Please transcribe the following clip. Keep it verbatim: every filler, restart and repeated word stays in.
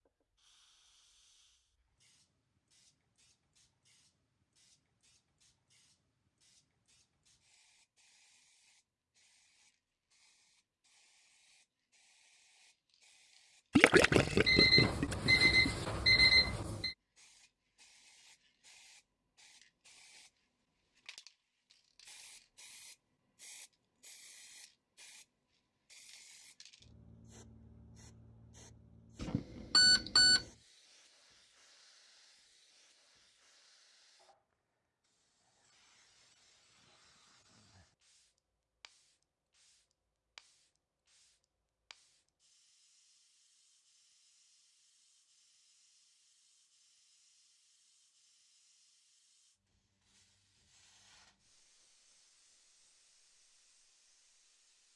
(no speech)